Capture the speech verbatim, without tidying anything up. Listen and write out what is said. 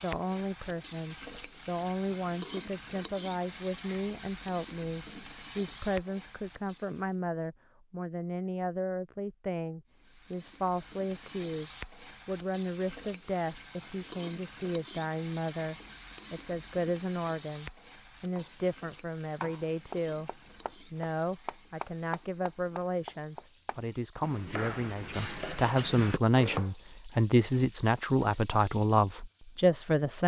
the only person, the only one who could sympathize with me and help me, whose presence could comfort my mother more than any other earthly thing, is falsely accused, would run the risk of death if he came to see his dying mother. It's as good as an organ, and is different from every day too. No, I cannot give up revelations. But it is common to every nature to have some inclination, and this is its natural appetite or love. Just for the